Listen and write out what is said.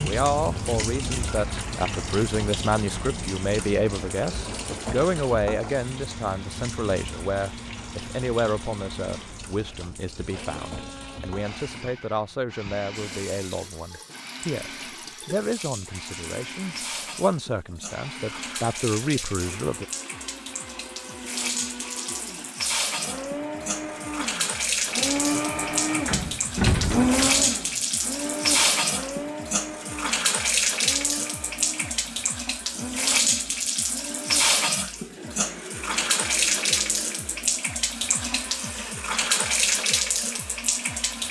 We are, for reasons that, after perusing this manuscript, you may be able to guess, going away again this time to Central Asia, where, if anywhere upon this earth, wisdom is to be found, and we anticipate that our sojourn there will be a long one. Yes, there is on consideration one circumstance that, after a reperusal of the